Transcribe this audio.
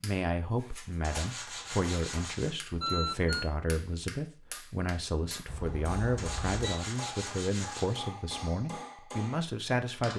May I hope, madam, for your interest with your fair daughter Elizabeth, when I solicit for the honor of a private audience with her in the course of this morning? You must have satisfied the